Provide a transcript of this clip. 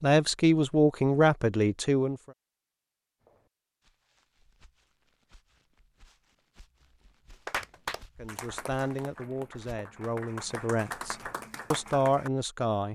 Laevsky was walking rapidly to and fro. Were standing at the water's edge, rolling cigarettes. A star in the sky.